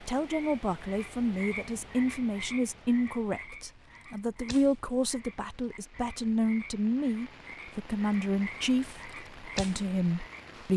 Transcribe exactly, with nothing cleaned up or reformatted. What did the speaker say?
Tell General Barclay from me that his information is incorrect, and that the real course of the battle is better known to me, the Commander-in-Chief, than to him.